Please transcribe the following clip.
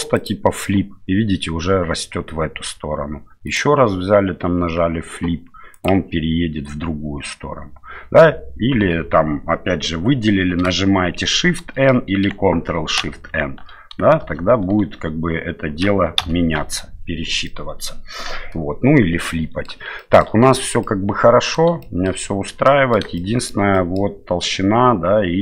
типа флип. И видите, уже растет в эту сторону. Еще раз взяли, там нажали флип. Он переедет в другую сторону. Да? Или там опять же выделили, нажимаете Shift-N или Ctrl-Shift-N. Да? Тогда будет как бы это дело меняться, пересчитываться. Вот. Ну или флипать. Так, у нас все как бы хорошо. Меня все устраивает. Единственное, вот толщина, да, и